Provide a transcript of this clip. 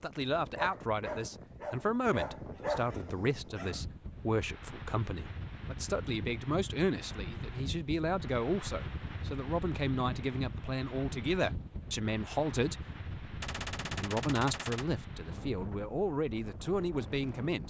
Dudley laughed outright at this, and for a moment startled the rest of this worshipful company. But Studley begged most earnestly that he should be allowed to go also, so that Robin came nigh to giving up the plan altogether. The man halted, and Robin asked for a lift to the field where already the tourney was being commenced.